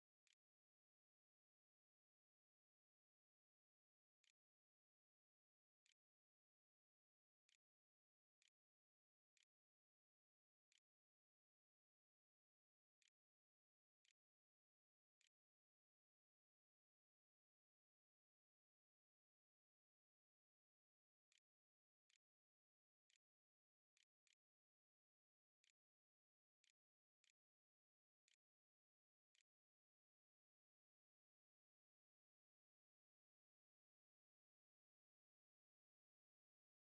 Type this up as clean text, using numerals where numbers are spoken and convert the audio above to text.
(no speech)